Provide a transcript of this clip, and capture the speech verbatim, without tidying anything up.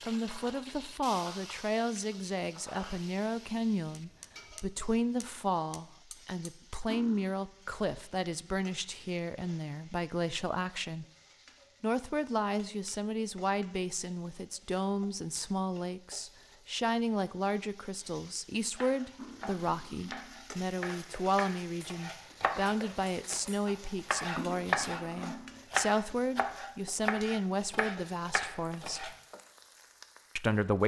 From the foot of the fall, the trail zigzags up a narrow canyon between the fall and a plain mural cliff that is burnished here and there by glacial action. Northward lies Yosemite's wide basin with its domes and small lakes, shining like larger crystals. Eastward, the rocky, meadowy Tuolumne region, bounded by its snowy peaks in glorious array. Southward, Yosemite, and westward, the vast forest. Under the weight